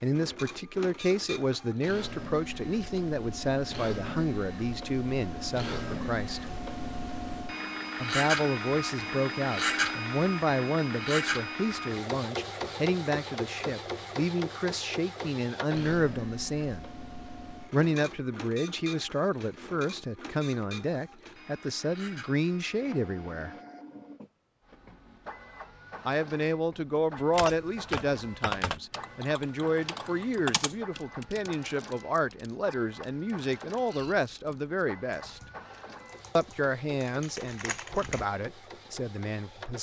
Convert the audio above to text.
And in this particular case, it was the nearest approach to anything that would satisfy the hunger of these two men to suffer for Christ. A babel of voices broke out, and one by one the boats were hastily launched, heading back to the ship, leaving Chris shaking and unnerved on the sand. Running up to the bridge, he was startled at first, at coming on deck, at the sudden green shade everywhere. I have been able to go abroad at least a dozen times, and have enjoyed for years the beautiful companionship of art and letters and music and all the rest of the very best. Up your hands and be quick about it, said the man with